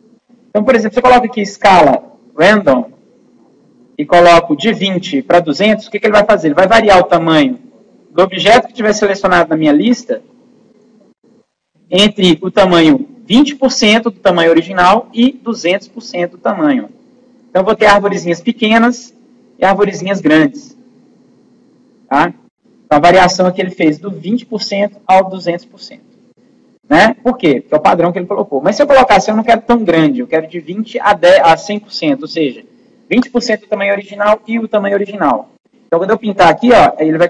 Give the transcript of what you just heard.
Então, por exemplo, você coloca aqui escala random e coloco de 20 para 200, o que ele vai fazer? Ele vai variar o tamanho do objeto que tiver selecionado na minha lista entre o tamanho 20% do tamanho original e 200% do tamanho. Então, eu vou ter arvorezinhas pequenas e arvorezinhas grandes. Tá? Então, a variação aqui ele fez do 20% ao 200%. Né? Por quê? Porque é o padrão que ele colocou. Mas se eu colocar assim, eu não quero tão grande. Eu quero de 20% a 100%. Ou seja, 20% do tamanho original e o tamanho original. Então, quando eu pintar aqui, ó, ele vai